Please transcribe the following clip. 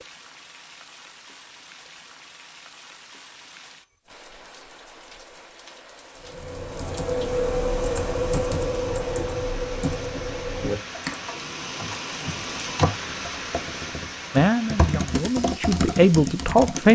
Man, young woman should be able to talk